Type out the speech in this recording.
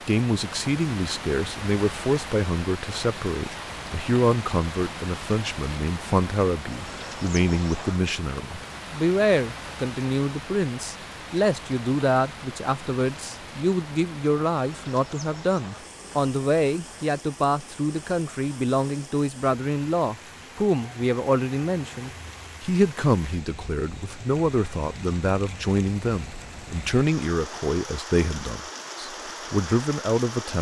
Game was exceedingly scarce, and they were forced by hunger to separate, a Huron convert and a Frenchman named Fontarabie remaining with the missionary. "Beware," continued the prince, "lest you do that which afterwards you would give your life not to have done." On the way, he had to pass through the country belonging to his brother-in-law, whom we have already mentioned. He had come, he declared, with no other thought than that of joining them, and turning Iroquois as they had done, were driven out of a town